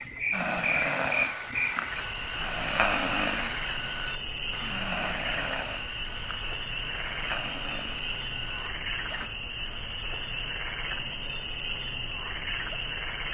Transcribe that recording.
(no speech)